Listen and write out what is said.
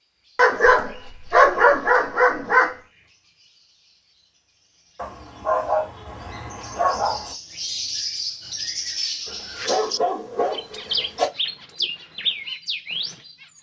(no speech)